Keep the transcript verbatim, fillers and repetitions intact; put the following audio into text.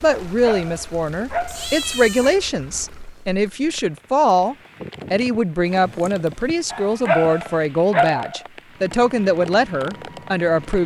But really, Miss Warner, it's regulations. And if you should fall, Eddie would bring up one of the prettiest girls aboard for a gold badge, the token that would let her, under approved